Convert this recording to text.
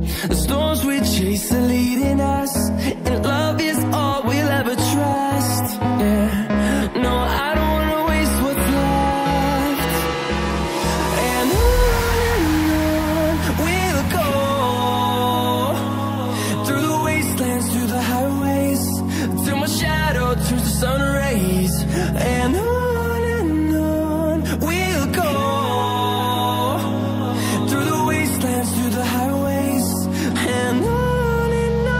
The storms we chase are leading us, and love is all we'll ever trust. Yeah, no, I don't wanna waste what's left. And on we'll go, through the wastelands, through the highways, till my shadow turns to sun rays. And on we'll go, through the wastelands, through the highways, and on.